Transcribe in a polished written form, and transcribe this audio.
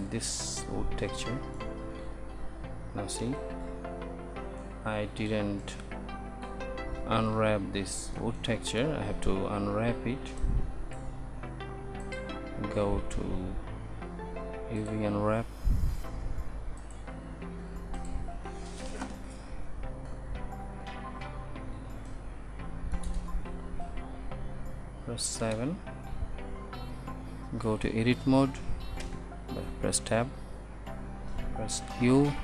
this wood texture. Now see, I didn't unwrap this wood texture. I have to unwrap it. Go to UV unwrap. Press 7. Go to edit mode. Press tab. Press U.